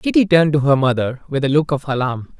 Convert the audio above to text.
Kitty turned to her mother with a look of alarm.